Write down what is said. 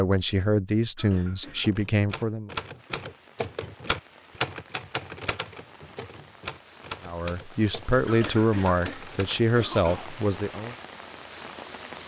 When she heard these tunes, she became for the hour, used pertly to remark that she herself was the only